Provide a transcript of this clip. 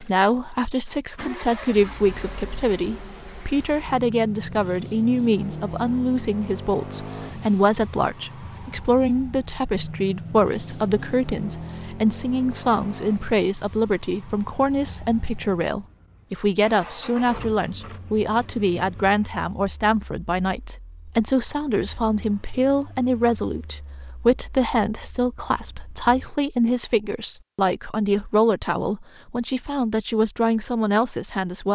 Now, after 6 consecutive weeks of captivity, Peter had again discovered a new means of unloosing his bolts, and was at large, exploring the tapestried forest of the curtains, and singing songs in praise of liberty from cornice and picture rail. If we get up soon after lunch, we ought to be at Grantham or Stamford by night. And so Saunders found him pale and irresolute, with the hand still clasped tightly in his fingers, like on the roller towel, when she found that she was drying someone else's hand as well.